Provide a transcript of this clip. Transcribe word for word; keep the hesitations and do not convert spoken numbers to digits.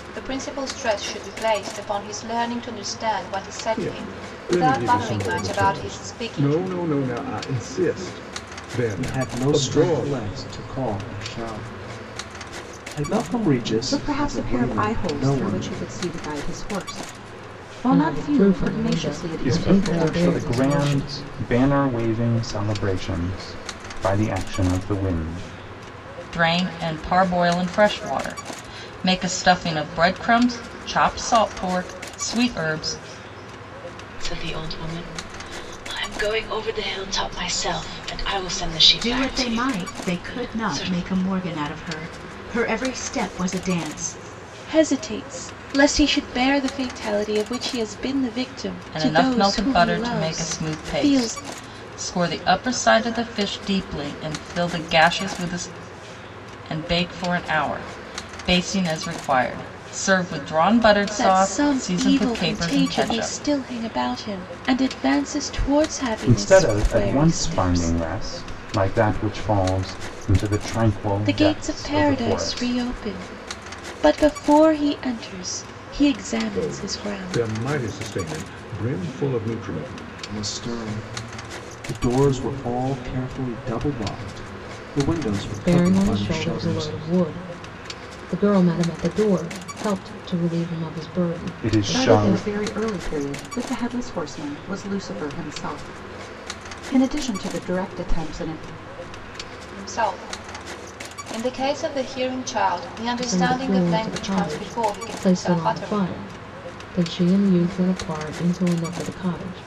The principal stress should be placed upon his learning to understand what is said to yeah. him, without bothering much about his speaking. No, no, no, no, I insist. Then, we have no straight legs to call or shout. Like Malcolm Regis, but perhaps a pair of eye holes no through which he could see to guide his horse. While not few pertinaciously adhered to the grand, banner-waving celebrations by the action of the wind. Drain and parboil in fresh water. Make a stuffing of breadcrumbs, chopped salt pork, sweet herbs, said the old woman. I am going over the hilltop myself, and I will send the sheep back to you. Do what they might, they could not Certainly. make a Morgan out of her. Her every step was a dance. Hesitates, lest he should bear the fatality of which he has been the victim. And to enough melted butter to make a smooth paste. Feels. Score the upper side of the fish deeply and fill the gashes with this, and bake for an hour, basting as required. Serve with drawn buttered that sauce, some seasoned evil with capers and ketchup. May still hang about him, and advances towards happiness. Instead of at once finding rest, like that which falls into the tranquil the gates of paradise of reopen. But before he enters, he examines so, his ground. They're mighty sustaining, brimful of nutriment. Was stirring. The doors were all carefully double locked. The windows were bearing on his shoulders a load of wood. The girl met him at the door, helped to relieve him of his burden. It is shown. In a very early period, with the headless horseman, was Lucifer himself. In addition to the direct attempts in it himself. In the case of the hearing child, the understanding of language comes before he can himself utter. Then she and the youth went apart into a nook of the cottage.